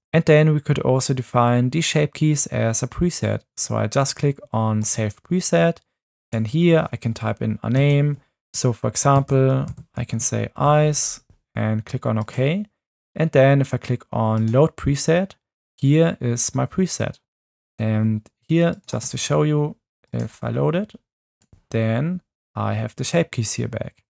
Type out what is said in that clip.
And then we could also define these shape keys as a preset. So I just click on Save Preset, and here I can type in a name. So for example, I can say eyes and click on OK. And then if I click on Load Preset, here is my preset. And here, just to show you, if I load it, then I have the shape keys here back.